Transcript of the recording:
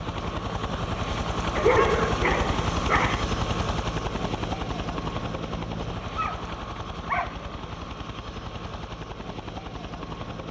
(no speech)